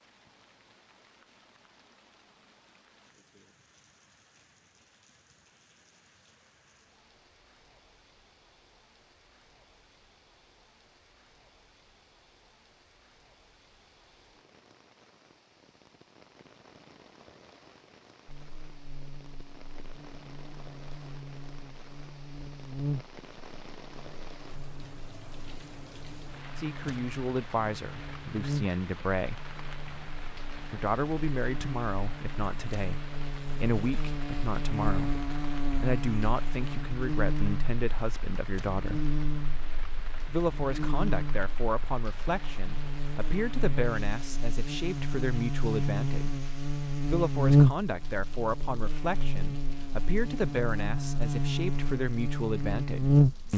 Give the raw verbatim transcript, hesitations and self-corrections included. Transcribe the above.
Okay. Seek her usual advisor, Lucienne Debray. Your daughter will be married tomorrow, if not today. In a week, if not tomorrow. And I do not think you can regret the intended husband of your daughter. Villefort's conduct, therefore, upon reflection, appeared to the Baroness as if shaped for their mutual advantage. Villefort's conduct, therefore, upon reflection, appeared to the Baroness as if shaped for their mutual advantage.